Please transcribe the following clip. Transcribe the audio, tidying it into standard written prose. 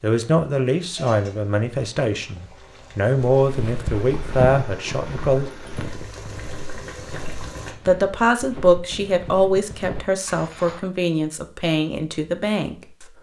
There was not the least sign of a manifestation, no more than if the wheat flour had shot the brothers. The deposit book she had always kept herself for convenience of paying into the bank.